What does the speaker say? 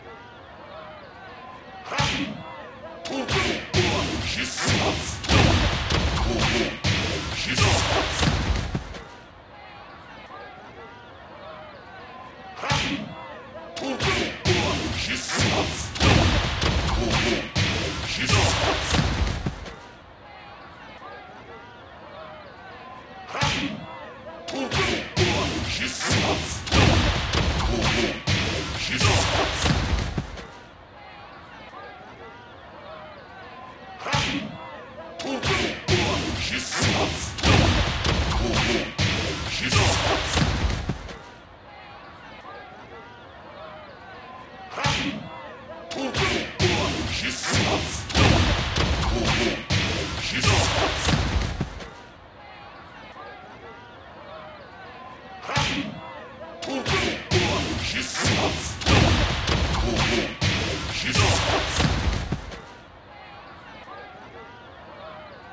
(no speech)